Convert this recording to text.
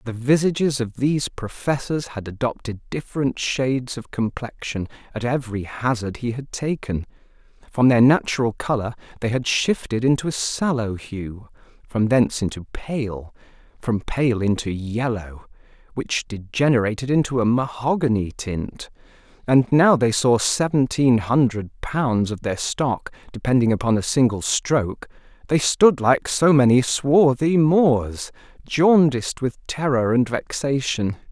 The visages of these professors had adopted different shades of complexion at every hazard he had taken. From their natural colour they had shifted into a sallow hue, from thence into pale, from pale into yellow, which degenerated into a mahogany tint, and now they saw 1,700 pounds of their stock depending upon a single stroke. They stood like so many swarthy Moors, jaundiced with terror and vexation.